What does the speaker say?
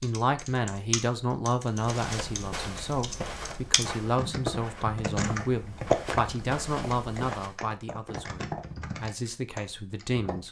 In like manner, he does not love another as he loves himself, because he loves himself by his own will, but he does not love another by the other's will, as is the case with the demons,